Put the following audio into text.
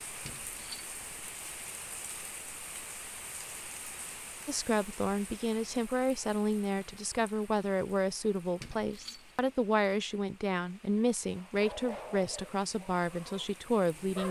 The scrubthorn began a temporary settling there to discover whether it were a suitable place. Caught at the wire as she went down, and missing, raked her wrist across a barb until she tore a bleeding